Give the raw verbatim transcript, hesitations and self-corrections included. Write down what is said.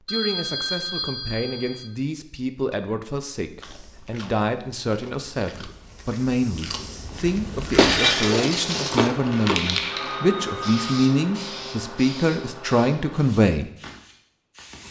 During a successful campaign against these people, Edward fell sick and died in thirteen oh seven. But mainly, think of the exasperation of never knowing which of these meanings the speaker is trying to convey.